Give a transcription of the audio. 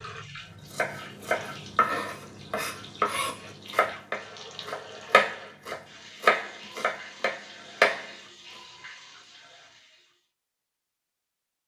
(no speech)